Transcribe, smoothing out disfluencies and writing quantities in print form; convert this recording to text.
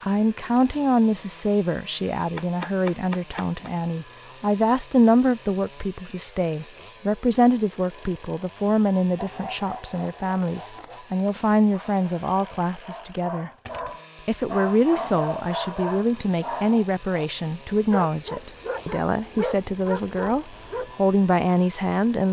"I'm counting on Mrs. Saver," she added in a hurried undertone to Annie. "I've asked a number of the workpeople to stay, representative workpeople, the foremen in the different shops and their families, and you'll find your friends of all classes together. If it were really so, I should be willing to make any reparation to acknowledge it." "Adela," he said to the little girl, holding by Annie's hand and